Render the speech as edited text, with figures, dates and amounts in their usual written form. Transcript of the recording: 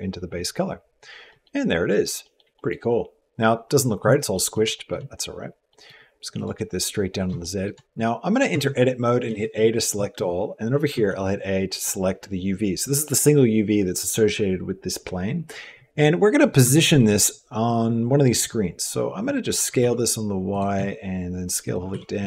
into the base color. And there it is. Pretty cool. Now, it doesn't look right. It's all squished, but that's all right. I'm just going to look at this straight down on the Z. Now, I'm going to enter edit mode and hit A to select all. And then over here, I'll hit A to select the UV. So this is the single UV that's associated with this plane. And we're going to position this on one of these screens. So I'm going to just scale this on the Y and then scale it down.